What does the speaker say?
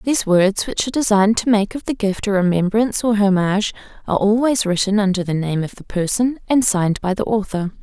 These words, which are designed to make of the gift a remembrance or homage, are always written under the name of the person and signed by the author.